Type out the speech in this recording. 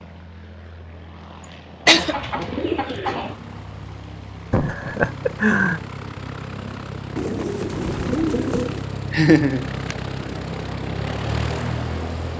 (no speech)